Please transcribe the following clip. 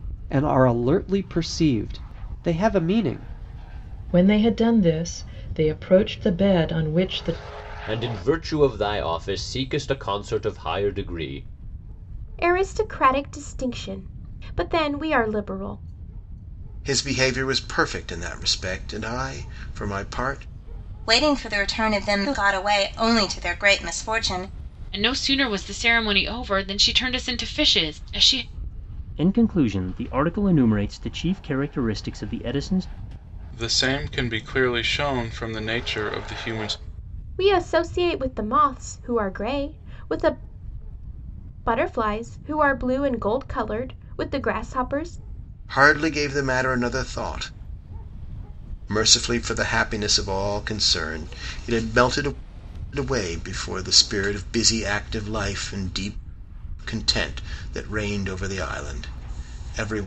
and are alertly perceived. They have a meaning. When they had done this, they approached the bed on which the... And in virtue of thy office seekest a consort of higher degree. Aristocratic distinction. But then we are liberal. His behavior was perfect in that respect, and I, for my part... Waiting for the return of them who got away only to their great misfortune. And no sooner was the ceremony over than she turned us into fishes, as she... In conclusion, the article enumerates the chief characteristics of the Edisons. The same can be clearly shown from the nature of the humans. We associate with the moths, who are gray, with the butterflies, who are blue and gold-colored, with the grasshoppers. Hardly gave the matter another thought. Mercifully for the happiness of all concerned, it had melted away before the spirit of busy active life and deep content that reigned over the island. Everyone